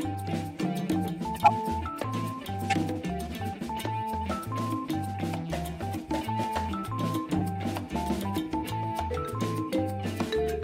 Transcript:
(no speech)